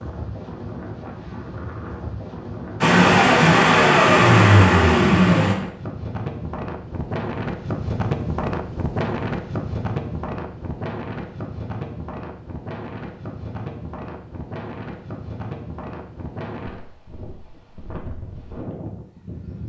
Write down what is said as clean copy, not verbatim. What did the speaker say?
(no speech)